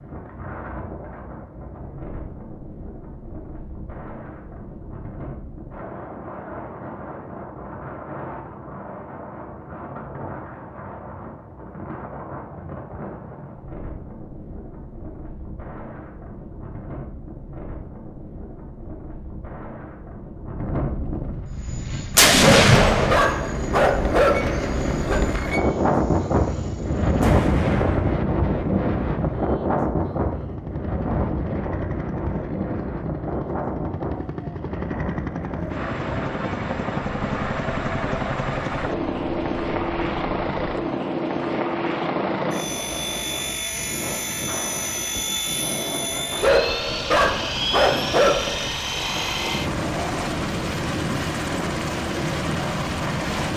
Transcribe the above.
(no speech)